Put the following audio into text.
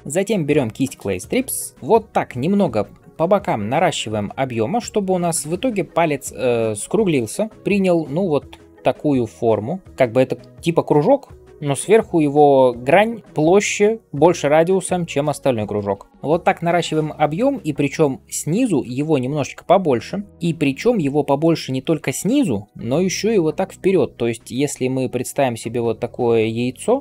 Затем берем кисть Clay Strips, вот так немного по бокам наращиваем объема, чтобы у нас в итоге палец скруглился, принял, ну вот такую форму, как бы это типа кружок, но сверху его грань площе, больше радиусом, чем остальной кружок. Вот так наращиваем объем, и причем снизу его немножечко побольше, и причем его побольше не только снизу, но еще и вот так вперед. То есть если мы представим себе вот такое яйцо,